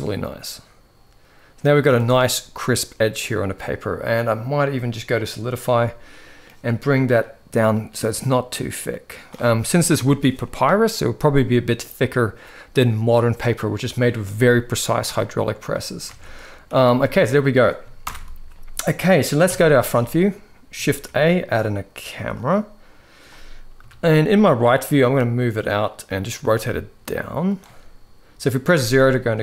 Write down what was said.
really nice. Now we've got a nice crisp edge here on the paper, and I might even just go to solidify and bring that down so it's not too thick. Since this would be papyrus, it would probably be a bit thicker than modern paper, which is made with very precise hydraulic presses. Okay, so there we go. Okay, so let's go to our front view. Shift A, add in a camera. And in my right view, I'm going to move it out and just rotate it down. So if we press 0 to go into